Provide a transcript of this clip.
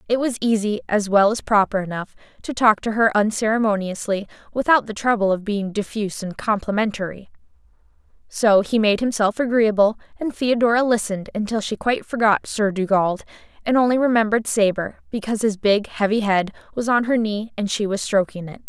It was easy, as well as proper enough, to talk to her unceremoniously without the trouble of being diffuse and complimentary. So he made himself agreeable, and Theodora listened until she quite forgot Sir Dugald, and only remembered Saber because his big, heavy head was on her knee and she was stroking it.